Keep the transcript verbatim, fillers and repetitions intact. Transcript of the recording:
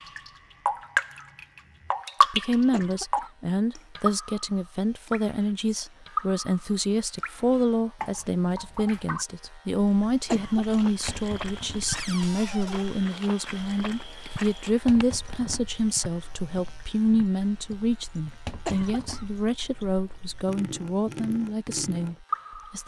became members and, thus getting a vent for their energies, were as enthusiastic for the law as they might have been against it. The Almighty had not only stored riches immeasurable in the worlds behind him, he had driven this passage himself to help puny men to reach them, and yet the wretched road was going toward them like a snail. As